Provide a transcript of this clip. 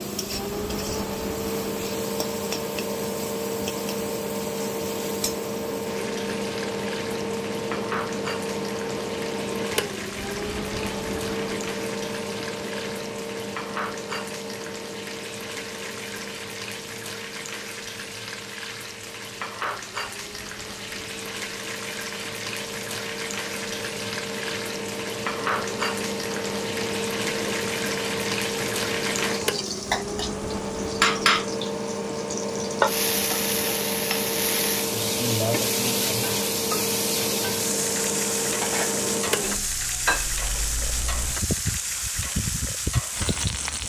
(no speech)